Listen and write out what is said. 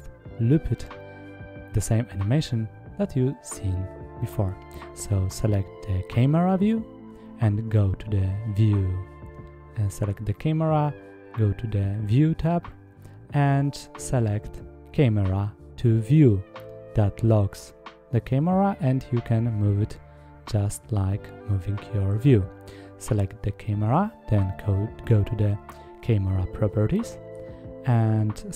loop it the same animation that you've seen before. So select the camera view and go to the view, and select the camera, go to the view tab and select camera to view. That locks the camera and you can move it just like moving your view. Select the camera, then go to the camera properties and